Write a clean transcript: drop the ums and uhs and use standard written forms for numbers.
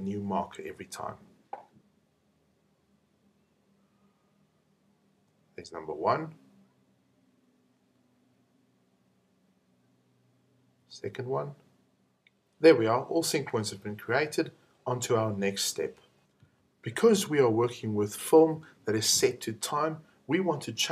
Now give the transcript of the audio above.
new marker every time. There's number 1, second one. There we are, all sync points have been created. On to our next step. Because we are working with film that is set to time, we want to change